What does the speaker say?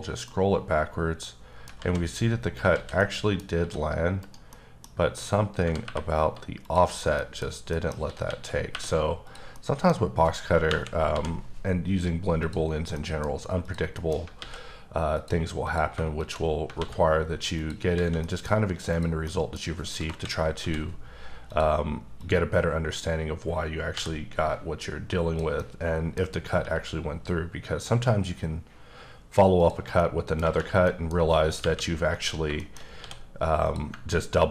Just scroll it backwards, and we see that the cut actually did land, but something about the offset just didn't let that take. So sometimes with box cutter and using Blender booleans in general, it's unpredictable. Things will happen which will require that you get in and just kind of examine the result that you've received to try to get a better understanding of why you actually got what you're dealing with and if the cut actually went through, because sometimes you can follow up a cut with another cut and realize that you've actually just doubled